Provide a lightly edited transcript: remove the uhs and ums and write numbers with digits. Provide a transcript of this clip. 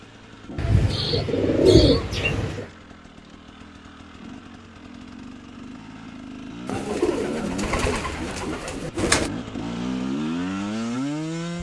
(no speech)